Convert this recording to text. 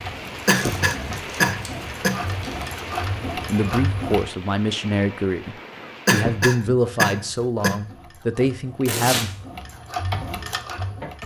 In the brief course of my missionary career, we have been vilified so long that they think we have